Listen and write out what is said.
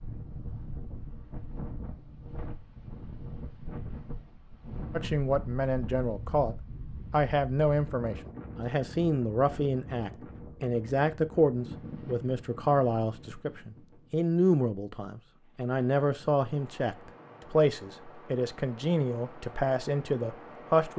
Touching what men in general call it, I have no information. I have seen the ruffian act in exact accordance with Mr. Carlyle's description innumerable times, and I never saw him checked. Places, it is congenial to pass into the hushed